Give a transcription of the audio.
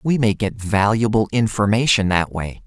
We may get valuable information that way.